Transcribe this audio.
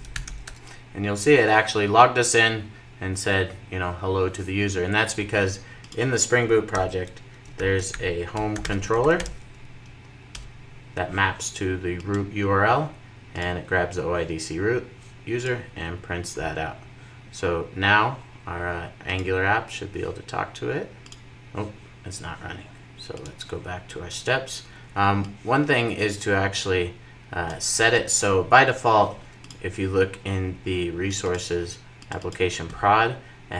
And you'll see it actually logged us in and said, you know, hello to the user. And that's because in the Spring Boot project, there's a home controller that maps to the root URL, and it grabs the OIDC root user and prints that out. So now our Angular app should be able to talk to it. Oh, it's not running. So let's go back to our steps. One thing is to actually set it so by default, if you look in the resources application prod, it